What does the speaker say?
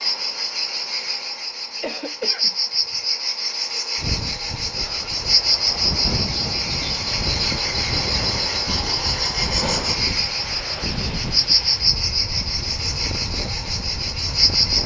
(no speech)